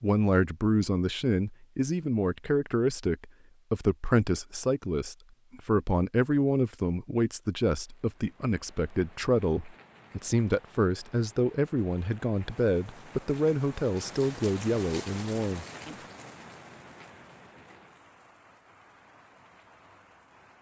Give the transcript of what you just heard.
One large bruise on the shin is even more characteristic of the apprentice cyclist, for upon every one of them waits the jest of the unexpected treadle. It seemed at first as though everyone had gone to bed, but the red hotel still glowed yellow and warm.